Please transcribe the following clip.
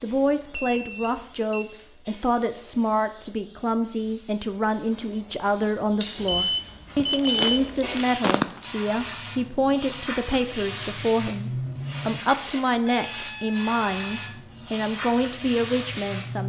The boys played rough jokes and thought it smart to be clumsy and to run into each other on the floor. Facing the elusive metal here, he pointed to the papers before him. I'm up to my neck in mines, and I'm going to be a rich man someday.